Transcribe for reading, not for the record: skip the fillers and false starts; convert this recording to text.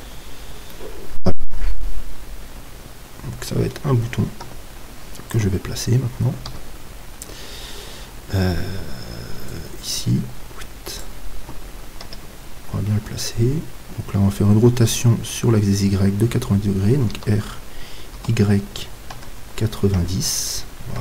Donc ça va être un bouton que je vais placer maintenant. Ici, on va bien le placer. Donc là on va faire une rotation sur l'axe des Y de 90 degrés, donc R, Y, 90.